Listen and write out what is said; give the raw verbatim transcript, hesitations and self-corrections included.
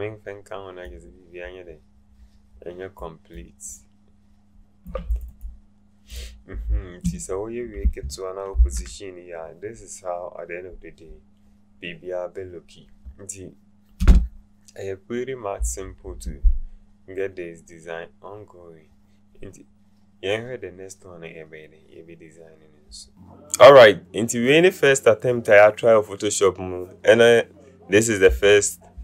Main thing can I guess the any and you're complete. Mm-hmm. So you get to another position here. This is how at the end of the day, baby are be lucky. I pretty much simple to get this design ongoing. Yeah, the next one I be designing. Alright, into any first attempt I try Photoshop, and uh, this is the first